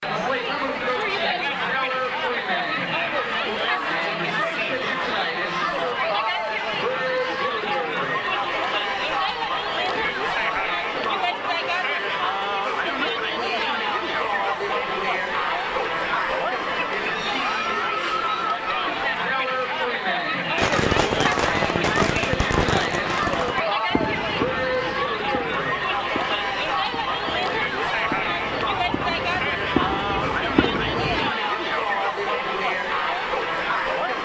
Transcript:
Plate number 13, Taylor Freeman. Tonight is number 5, Bridget Hilliard. Taylor Freeman. Tonight is number 5, Bridget Hilliard.